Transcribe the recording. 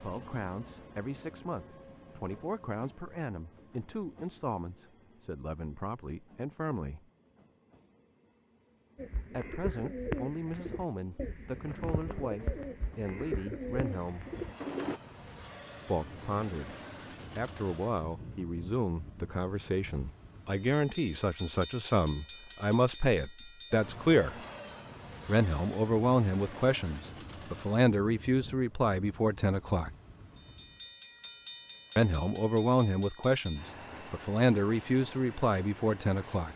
12 crowns every 6 months, 24 crowns per annum in 2 installments," said Levin promptly and firmly. At present, only Mrs. Homan, the controller's wife, and Lady Rehnhelm. Falk pondered. After a while he resumed the conversation. "I guarantee such and such a sum. I must pay it. That's clear." Rehnhelm overwhelmed him with questions, but Falander refused to reply before 10 o'clock.